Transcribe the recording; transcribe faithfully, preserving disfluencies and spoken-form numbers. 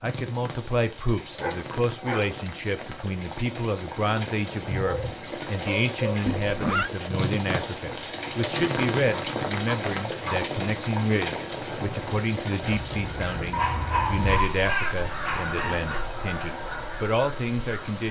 I could multiply proofs of the close relationship between the people of the Bronze Age of Europe and the ancient inhabitants of northern Africa, which should be read remembering that connecting ridge, which according to the deep sea sounding, united Africa and Atlantis tangent. But all things are conditioned